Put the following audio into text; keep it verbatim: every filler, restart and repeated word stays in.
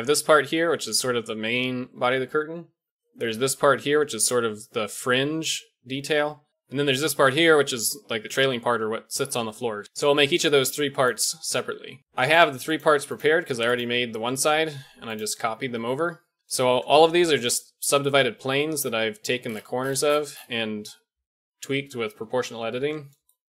This part here, which is sort of the main body of the curtain. There's this part here, which is sort of the fringe detail. And then there's this part here, which is like the trailing part or what sits on the floor. So I'll make each of those three parts separately. I have the three parts prepared because I already made the one side and I just copied them over. So all of these are just subdivided planes that I've taken the corners of and tweaked with proportional editing.